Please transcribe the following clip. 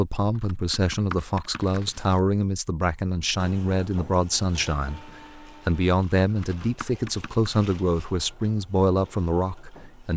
The pomp and procession of the foxgloves towering amidst the bracken and shining red in the broad sunshine, and beyond them into deep thickets of close undergrowth where springs boil up from the rock and